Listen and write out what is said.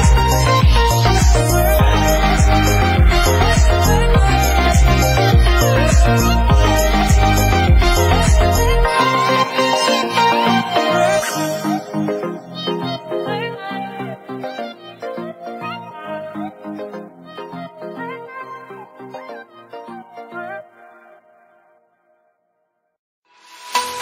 (no speech)